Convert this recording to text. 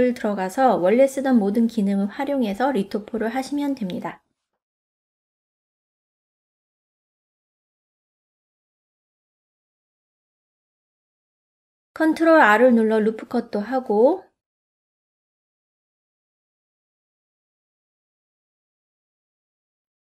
들어가서 원래 쓰던 모든 기능을 활용해서 리토포를 하시면 됩니다. 컨트롤 R을 눌러 루프 컷도 하고